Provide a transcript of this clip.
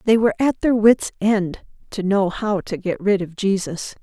They were at their wits' end to know how to get rid of Jesus.